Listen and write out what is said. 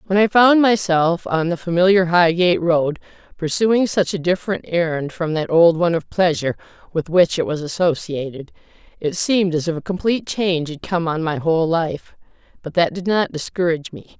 When I found myself on the familiar Highgate Road, pursuing such a different errand from that old one of pleasure with which it was associated, it seemed as if a complete change had come on my whole life. But that did not discourage me.